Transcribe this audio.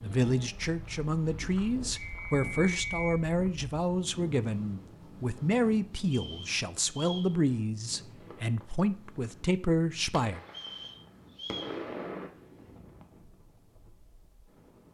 The village church among the trees, where first our marriage vows were given, with merry peals shall swell the breeze, and point with taper spire.